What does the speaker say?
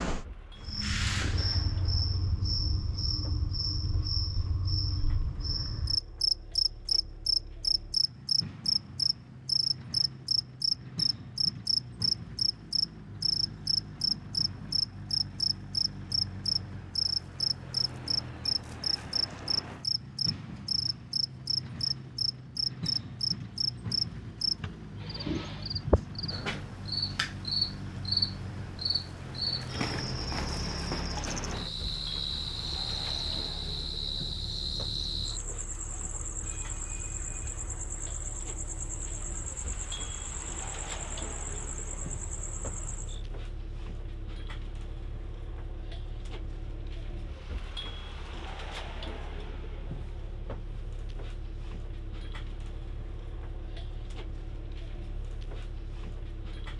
(no speech)